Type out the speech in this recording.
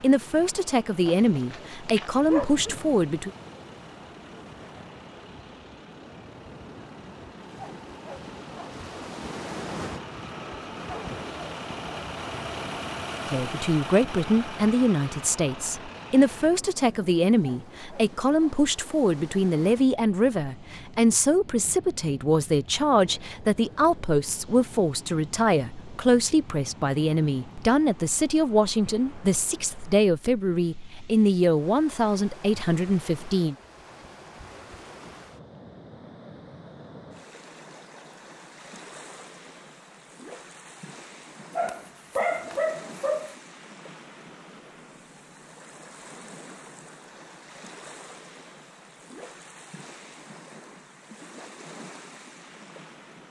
In the first attack of the enemy, a column pushed forward between Great Britain and the United States. In the first attack of the enemy, a column pushed forward between the levee and river, and so precipitate was their charge that the outposts were forced to retire, closely pressed by the enemy. Done at the city of Washington, the 6th day of February, in the year 1815.